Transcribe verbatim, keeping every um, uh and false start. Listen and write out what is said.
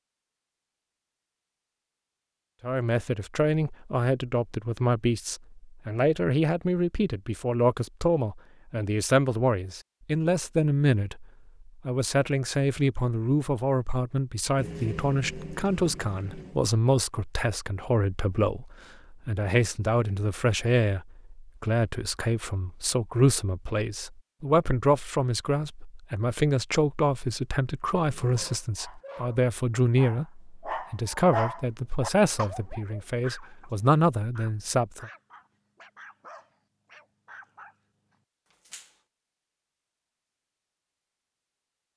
entire method of training I had adopted with my beasts, and later he had me repeat it before Lorcus Ptolemy and the assembled warriors. In less than a minute, I was settling safely upon the roof of our apartment beside the astonished Kantos Khan. It was a most grotesque and horrid tableau, and I hastened out into the fresh air, glad to escape from so gruesome a place. The weapon dropped from his grasp, and my fingers choked off his attempted cry for assistance. I therefore drew nearer, and discovered that the possessor of the peering face was none other than Sabtha.